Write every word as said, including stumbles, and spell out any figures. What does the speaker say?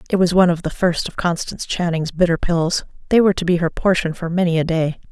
It was one of the first of Constance Channing's bitter pills. They were to be her portion for many a day.